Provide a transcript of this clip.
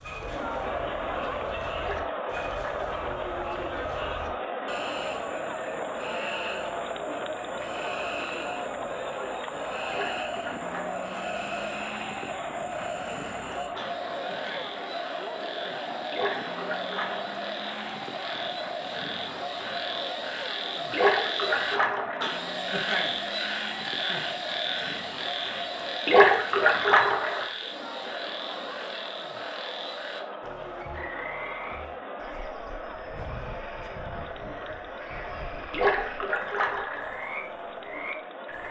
(no speech)